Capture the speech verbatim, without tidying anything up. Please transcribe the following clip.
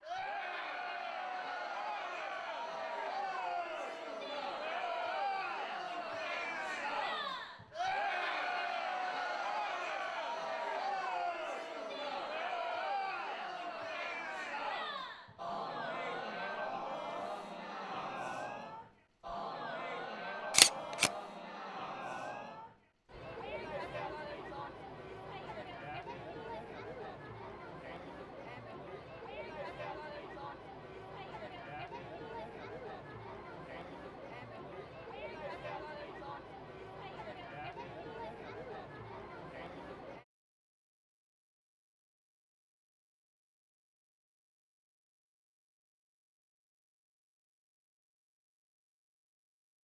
(no speech)